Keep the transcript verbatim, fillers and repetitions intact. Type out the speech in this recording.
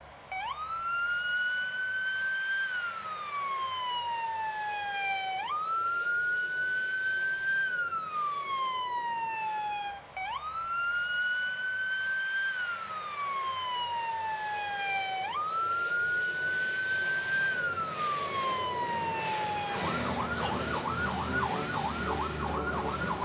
(no speech)